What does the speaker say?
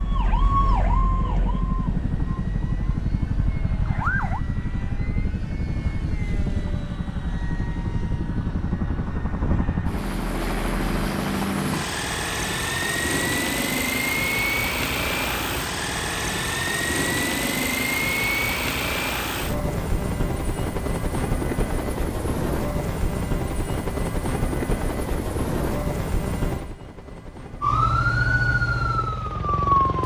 (no speech)